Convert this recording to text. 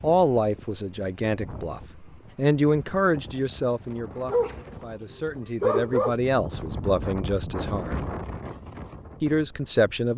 All life was a gigantic bluff, and you encouraged yourself in your bluffing by the certainty that everybody else was bluffing just as hard. Peter's conception of